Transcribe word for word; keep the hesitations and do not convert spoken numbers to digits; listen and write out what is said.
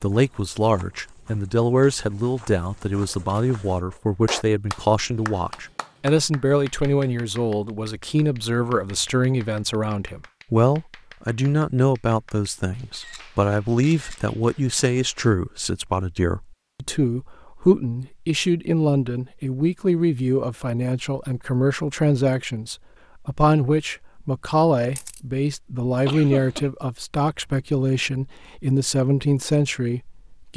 The lake was large, and the Delawares had little doubt that it was the body of water for which they had been cautioned to watch. Edison, barely twenty-one years old, was a keen observer of the stirring events around him. Well, I do not know about those things, but I believe that what you say is true, said Spotted Deer. Two, Houghton issued in London a weekly review of financial and commercial transactions, upon which Macaulay based the lively narrative of stock speculation in the seventeenth century,